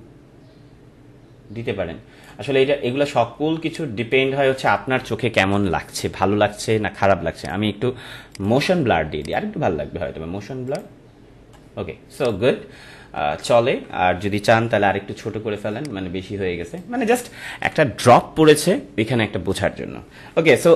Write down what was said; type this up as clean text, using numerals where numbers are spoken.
দিতে পারেন। আসলে এগুলো সকল কিছু ডিপেন্ড হয় হচ্ছে আপনার চোখে কেমন লাগছে, ভালো লাগছে না খারাপ লাগছে। আমি একটু মোশন ব্লার দিয়ে দিই, আর একটু ভালো লাগবে হয়তো মোশন ব্লার। ওকে, সো গুড, চলে। আর যদি চান তাহলে আরেকটু ছোট করে ফেলেন, মানে বেশি হয়ে গেছে, মানে জাস্ট একটা ড্রপ পড়েছে এখানে একটা বোঝার জন্য। ওকে, সো